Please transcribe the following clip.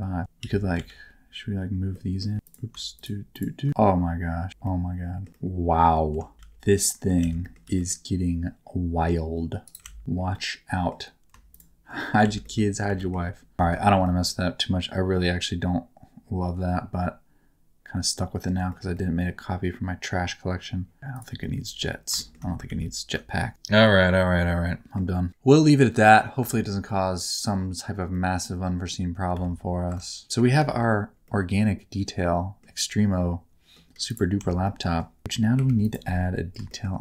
5. We could like, should we like move these in? Oops, 2, 2, 2. Oh my gosh. Oh my god. Wow. This thing is getting wild. Watch out. Hide your kids, hide your wife. All right, I don't want to mess with that up too much. I really actually don't love that, but kind of stuck with it now because I didn't make a copy for my trash collection. I don't think it needs jets. I don't think it needs jetpack. All right. I'm done. We'll leave it at that. Hopefully it doesn't cause some type of massive unforeseen problem for us. So we have our organic detail Extremo super duper laptop, which now do we need to add a detail